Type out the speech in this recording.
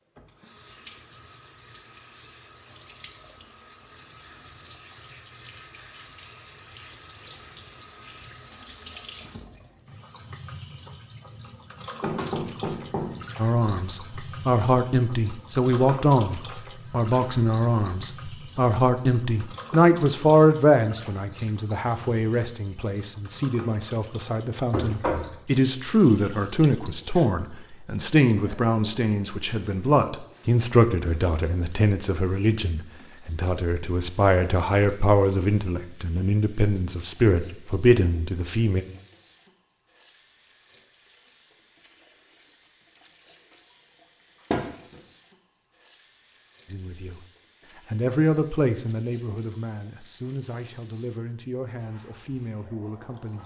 Our arms, our heart empty, so we walked on, our box in our arms, our heart empty. Night was far advanced when I came to the halfway resting place and seated myself beside the fountain. It is true that our tunic was torn and stained with brown stains which had been blood. He instructed her daughter in the tenets of her religion, and taught her to aspire to higher powers of intellect and an independence of spirit forbidden to the female. With you, and every other place in the neighborhood of man, as soon as I shall deliver into your hands a female who will accompany you.